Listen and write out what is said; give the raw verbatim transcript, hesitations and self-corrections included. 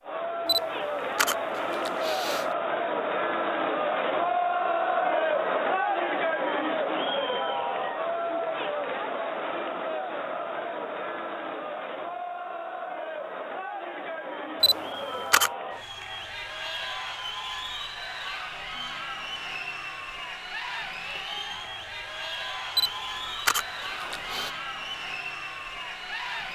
(no speech)